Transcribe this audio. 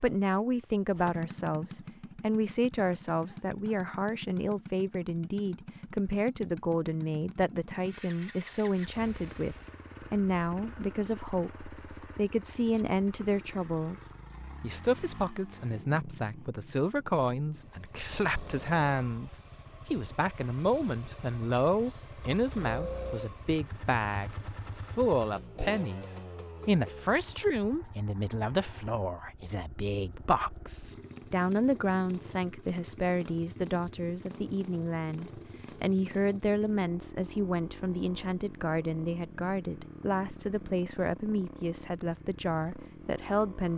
But now we think about ourselves, and we say to ourselves that we are harsh and ill-favored indeed compared to the golden maid that the Titan is so enchanted with. And now, because of hope, they could see an end to their troubles. He stuffed his pockets and his knapsack with the silver coins and clapped his hands. He was back in a moment, and lo, in his mouth was a big bag full of pennies. In the first room, in the middle of the floor, is a big box. Down on the ground sank the Hesperides, the daughters of the Evening Land, and he heard their laments as he went from the enchanted garden they had guarded, last to the place where Epimetheus had left the jar that held Pandora